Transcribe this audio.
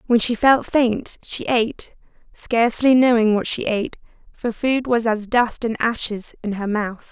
When she felt faint, she ate, scarcely knowing what she ate, for food was as dust and ashes in her mouth.